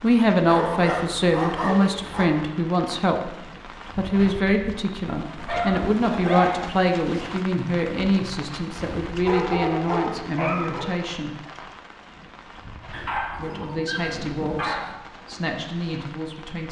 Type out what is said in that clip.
We have an old faithful servant, almost a friend, who wants help, but who is very particular, and it would not be right to plague her with giving her any assistance that would really be an annoyance and an irritation of these hasty walks, snatched in the intervals between